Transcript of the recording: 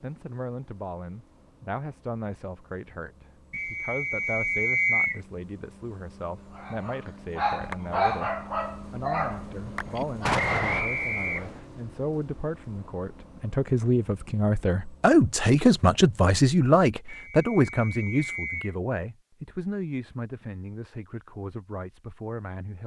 Then said Merlin to Balin, Thou hast done thyself great hurt, because that thou savest not this lady that slew herself, that might have saved her, and thou wouldest. Anon after, Balin took his horse and armor, and so would depart from the court, and took his leave of King Arthur. Oh, take as much advice as you like. That always comes in useful to give away. It was no use my defending the sacred cause of rights before a man who held